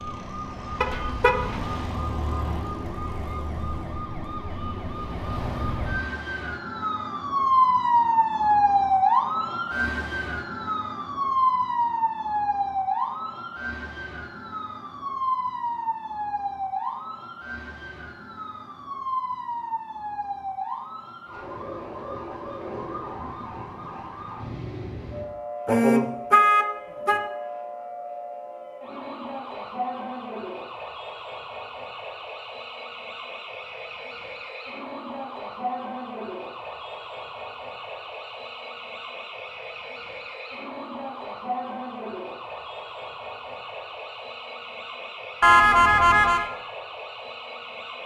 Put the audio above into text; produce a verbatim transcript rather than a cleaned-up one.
(no speech)